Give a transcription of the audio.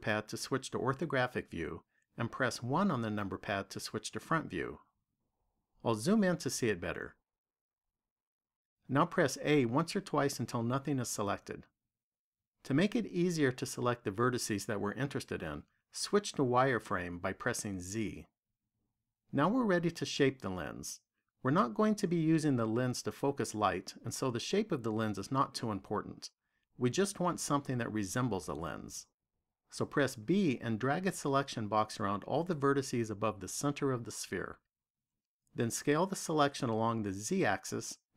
pad to switch to orthographic view, and press 1 on the number pad to switch to front view. I'll zoom in to see it better. Now press A once or twice until nothing is selected. To make it easier to select the vertices that we're interested in, switch to wireframe by pressing Z. Now we're ready to shape the lens. We're not going to be using the lens to focus light, and so the shape of the lens is not too important. We just want something that resembles a lens. So press B and drag a selection box around all the vertices above the center of the sphere. Then scale the selection along the Z-axis